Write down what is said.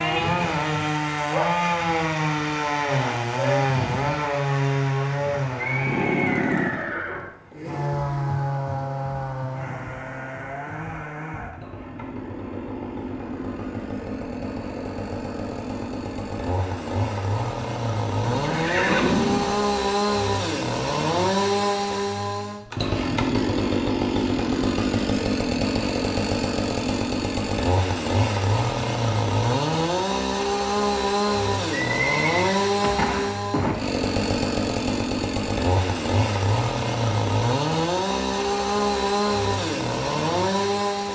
(no speech)